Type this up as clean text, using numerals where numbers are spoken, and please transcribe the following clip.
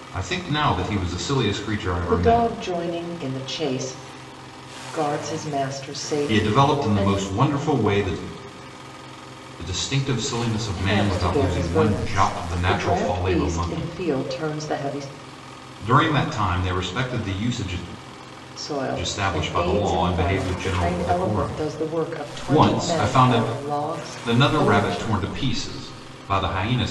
I think now that he was the silliest creature I ever met. The dog joining in the chase guards his master's safety. He had developed in the most wonderful way the distinctive silliness of man without losing one jot of the natural folly of a monkey. In field turns the heavy. During that time, they respected the usage established by the law and behaved with general decorum. Once, I found another rabbit torn to pieces by the hyenas.